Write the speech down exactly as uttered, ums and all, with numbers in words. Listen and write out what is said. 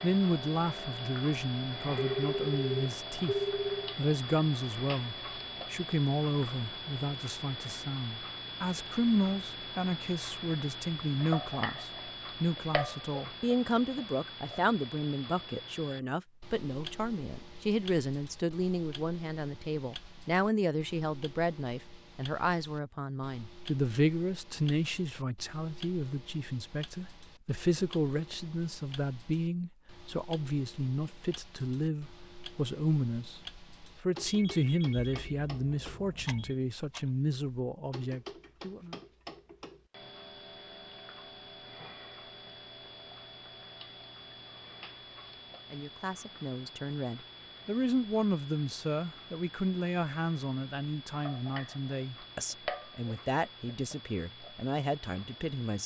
then would laugh of derision and covered not only his teeth, but his gums as well, shook him all over without the slightest sound. As criminals, anarchists were distinctly no class, no class at all. Being come to the brook, I found the brimming bucket, sure enough, but no Charmian. She had risen and stood leaning with one hand on the table. Now in the other she held the bread knife, and her eyes were upon mine. To the vigorous, tenacious vitality of the chief inspector, the physical wretchedness of that being, so obviously not fit to live, was ominous, for it seemed to him that if he had the misfortune to be such a miserable object, he would not. And your classic nose turned red. There isn't one of them, sir, that we couldn't lay our hands on at any time of night and day. Yes, and with that he disappeared, and I had time to pity myself.